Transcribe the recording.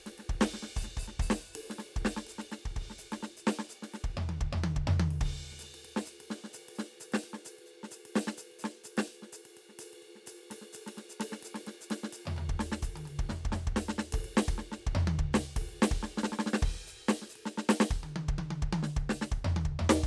(no speech)